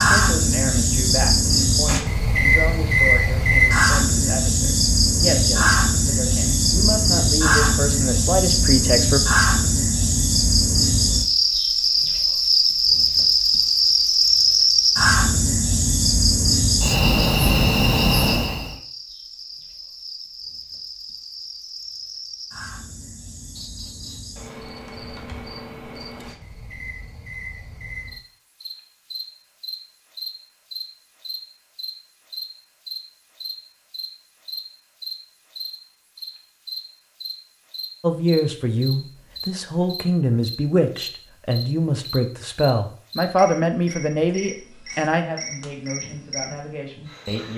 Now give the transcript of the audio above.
This Aramis drew back at this point, drawing his sword to his adversary. Yes, gentlemen, said D'Artagnan. You must not leave this person the slightest pretext for... years for you. This whole kingdom is bewitched, and you must break the spell. My father meant me for the navy, and I have some vague notions about navigation. 8 years.